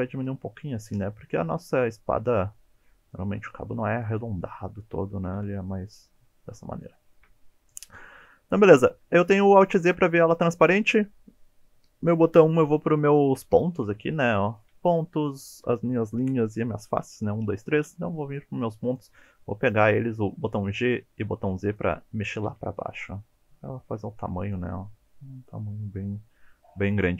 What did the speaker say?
vai diminuir um pouquinho assim, né? Porque a nossa espada, normalmente o cabo não é arredondado todo, né? Ele é mais dessa maneira. Então beleza, eu tenho o Alt Z para ver ela transparente. Meu botão 1 eu vou para os meus pontos aqui, né? Ó, pontos, as minhas linhas e as minhas faces, né? 1, 2, 3. Então eu vou vir para os meus pontos, vou pegar eles, o botão G e o botão Z para mexer lá para baixo. Ela faz um tamanho, né? Ó, um tamanho bem grande.